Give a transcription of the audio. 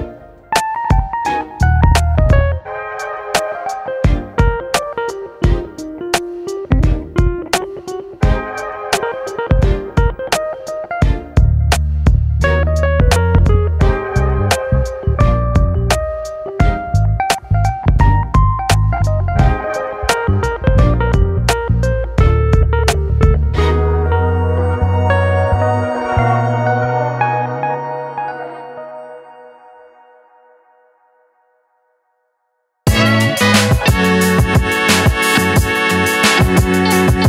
(no speech)